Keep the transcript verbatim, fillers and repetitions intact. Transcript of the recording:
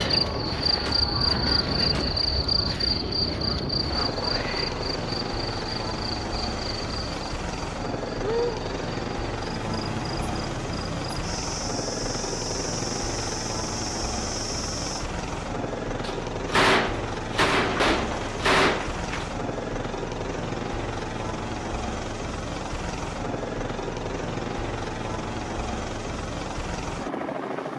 (no speech)